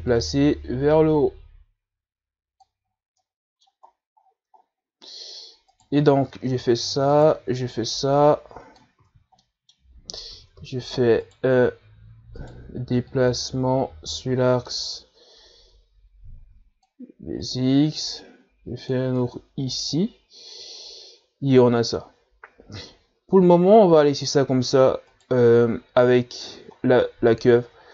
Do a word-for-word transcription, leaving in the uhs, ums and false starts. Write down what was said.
placer vers le haut. Et donc j'ai fait ça, j'ai fait ça, je fais un déplacement sur l'axe des X, je fais un autre ici, et on a ça. Pour le moment, on va laisser ça comme ça, euh, avec la, la curve.